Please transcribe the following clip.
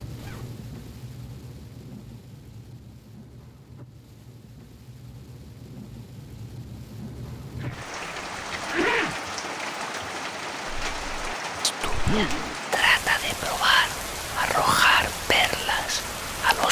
Trata de probar arrojar perlas a los